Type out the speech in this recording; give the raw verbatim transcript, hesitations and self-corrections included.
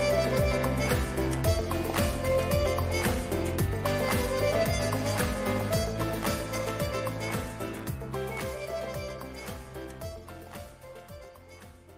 (no speech)